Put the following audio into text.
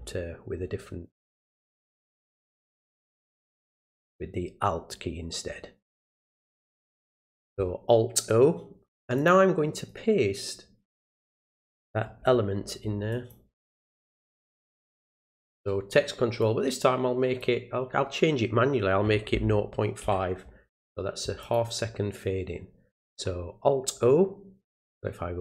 with a different, with the Alt key instead. So Alt O, and now I'm going to paste that element in there. So text control, but this time I'll make it, I'll change it manually. I'll make it 0.5. So that's a ½ second fade in. So Alt O. So if I go